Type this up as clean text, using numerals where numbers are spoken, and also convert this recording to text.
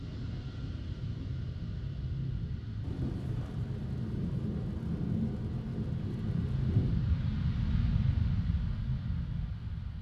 (no speech)